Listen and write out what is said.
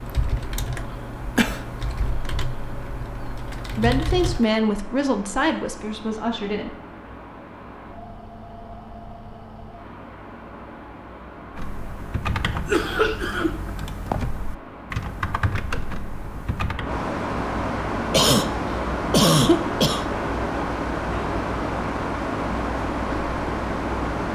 Red-faced man with grizzled side whiskers was ushered in.